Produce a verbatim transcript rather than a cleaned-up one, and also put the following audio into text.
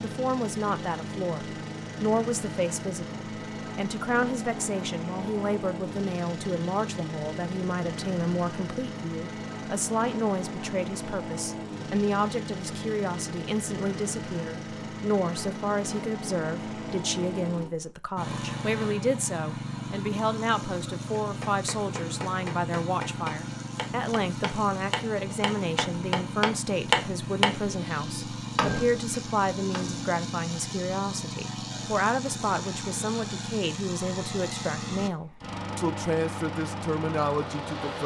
The form was not that of Lord, nor was the face visible, and to crown his vexation while he labored with the nail to enlarge the hole that he might obtain a more complete view, a slight noise betrayed his purpose, and the object of his curiosity instantly disappeared, nor, so far as he could observe, did she again revisit the cottage. Waverley did so, and beheld an outpost of four or five soldiers lying by their watch-fire. At length, upon accurate examination, the infirm state of his wooden prison-house appeared to supply the means of gratifying his curiosity, for out of a spot which was somewhat decayed he was able to extract a nail. I shall transfer this terminology to the